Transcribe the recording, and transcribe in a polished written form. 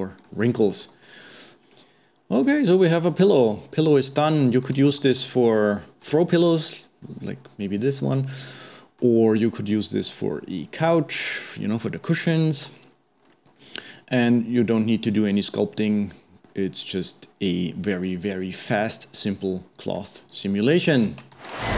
or wrinkles. Okay, so we have a pillow. Pillow is done. You could use this for throw pillows, like maybe this one, or you could use this for a couch, you know, for the cushions. And you don't need to do any sculpting. It's just a very, very fast, simple cloth simulation.